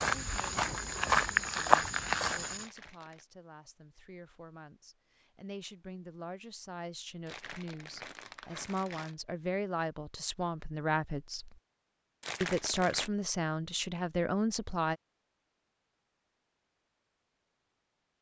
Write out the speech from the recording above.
These residents have seed sufficient for their own supplies to last them 3 or 4 months, and they should bring the largest sized Chinook canoes, as small ones are very liable to swamp in the rapids. The party that starts from the Sound should have their own supply